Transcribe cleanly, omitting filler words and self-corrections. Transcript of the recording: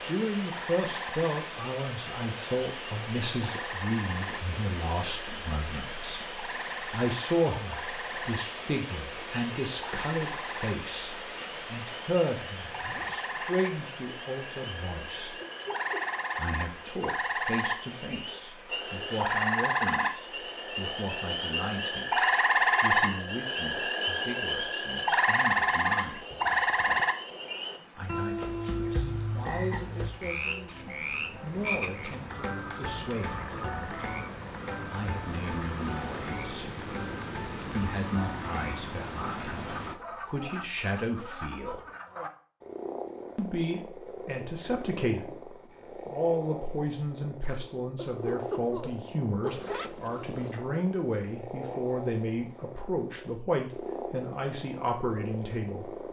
During the first 12 hours I thought of Mrs. Reed in her last moments. I saw her disfigured and discoloured face, and heard her strangely altered voice. I have talked face to face with what I reverence, with what I delight in, with the original, vigorous and expanded mind. I neither express surprise at this resolution, nor attempted to dissuade him from it. I have made no more of his secret. He had not eyes behind. Could his shadow feel? Be antisepticated. All the poisons and pestilence of their faulty humours are to be drained away before they may approach the white and icy operating table.